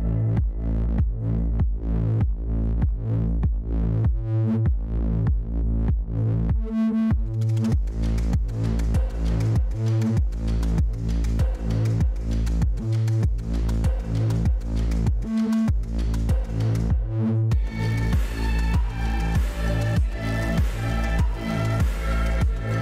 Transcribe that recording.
(no speech)